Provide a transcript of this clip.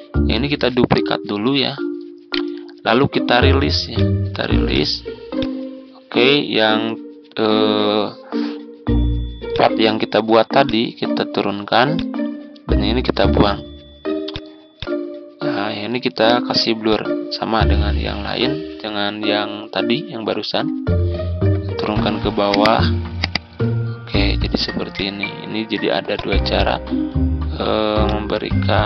Yang ini kita duplikat dulu ya. Lalu kita rilis ya. Kita rilis. Oke, yang plot yang kita buat tadi kita turunkan dan ini kita buang. Nah, ini kita kasih blur sama dengan yang lain, dengan yang tadi yang barusan. Turunkan ke bawah. Oke, jadi seperti ini. Ini jadi ada dua cara memberikan